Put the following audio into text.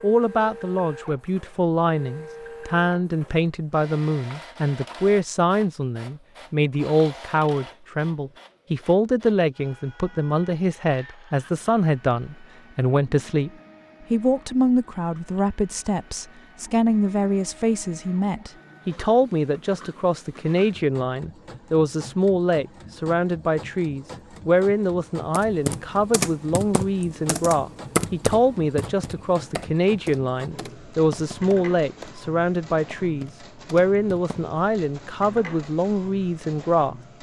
All about the lodge were beautiful linings, tanned and painted by the moon, and the queer signs on them made the old coward tremble. He folded the leggings and put them under his head as the son had done, and went to sleep. He walked among the crowd with rapid steps, scanning the various faces he met. He told me that just across the Canadian line there was a small lake surrounded by trees, wherein there was an island covered with long reeds and grass. He told me that just across the Canadian line there was a small lake surrounded by trees, wherein there was an island covered with long reeds and grass.